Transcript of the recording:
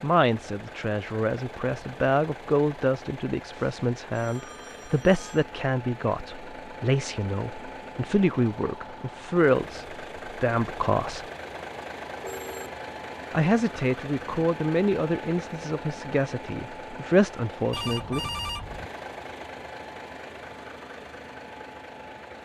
"Mine," said the treasurer as he pressed a bag of gold dust into the expressman's hand. "The best that can be got. Lace, you know, and filigree work, and frills. Damn the cost." I hesitate to record the many other instances of his sagacity, the rest, unfortunately,